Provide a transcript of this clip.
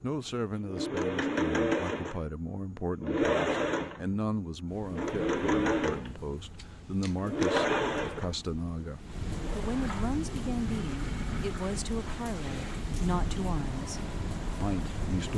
No servant of the Spanish crown occupied a more important post, and none was more unfit for an important post than the Marquis of Castanaga. But when the drums began beating, it was to a parley, not to arms. Might used to